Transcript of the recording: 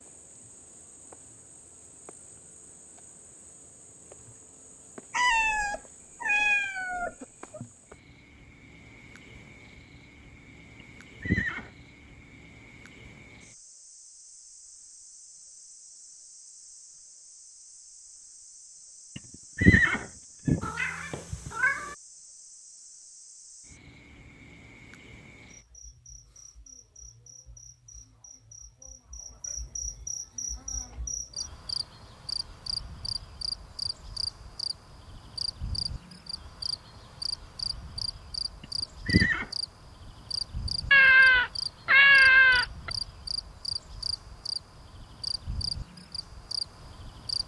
(no speech)